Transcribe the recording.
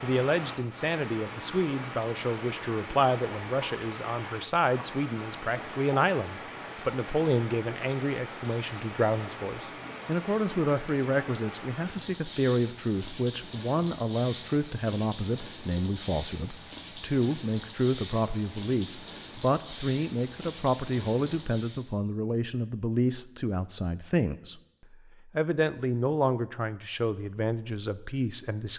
To the alleged insanity of the Swedes, Balashov wished to reply that when Russia is on her side, Sweden is practically an island. But Napoleon gave an angry exclamation to drown his voice. In accordance with our three requisites, we have to seek a theory of truth, which 1. Allows truth to have an opposite, namely falsehood, 2. Makes truth a property of beliefs, but 3. Makes it a property wholly dependent upon the relation of the beliefs to outside things. Evidently no longer trying to show the advantages of peace and